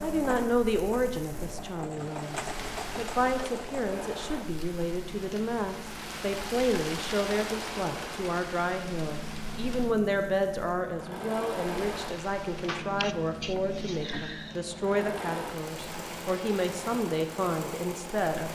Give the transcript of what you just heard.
I do not know the origin of this charming noise, but by its appearance it should be related to the damask. They plainly show their dislike to our dry hills, even when their beds are as well enriched as I can contrive or afford to make them. Destroy the caterpillars, or he may someday find, instead of